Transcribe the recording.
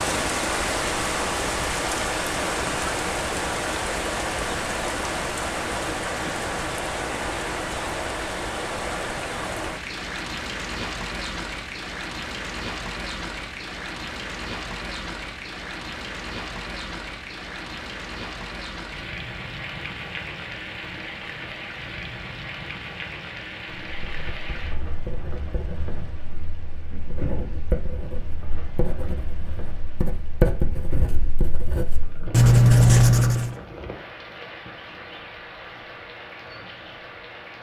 (no speech)